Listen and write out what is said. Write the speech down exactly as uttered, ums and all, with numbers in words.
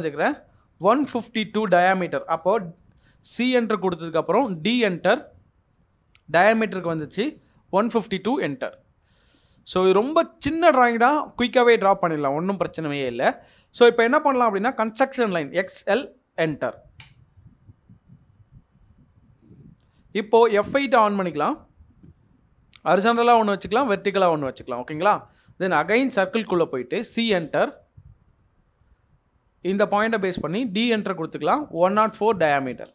one fifty-two diameter. அப்போ C enter கொடுத்ததுக்கு அப்புறம் D enter diameterக்கு வந்துச்சு one fifty-two enter. ஸோ இது ரொம்ப சின்ன drawing தான், குயிக்காகவே ட்ரா பண்ணிடலாம், ஒன்றும் பிரச்சனையே இல்லை. ஸோ இப்போ என்ன பண்ணலாம் அப்படின்னா construction line X L enter. இப்போது F eight ஆன் பண்ணிக்கலாம். ஹரிசாண்டலாக ஒன்று வச்சுக்கலாம், வெர்டிக்கலாக ஒன்று வச்சுக்கலாம். ஓகேங்களா? தென் அகைன் சர்க்கிள்குள்ளே போயிட்டு C enter, இந்த பாயிண்ட்டை பேஸ் பண்ணி D enter கொடுத்துக்கலாம் one oh four diameter.